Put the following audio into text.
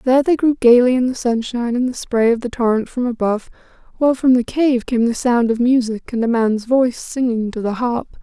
There they grew gaily in the sunshine and the spray of the torrent from above, while from the cave came the sound of music and a man's voice singing to the harp.